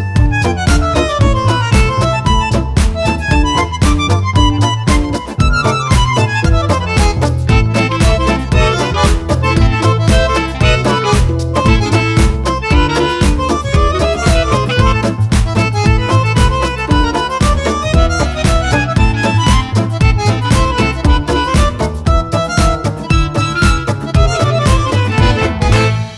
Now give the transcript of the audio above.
(no speech)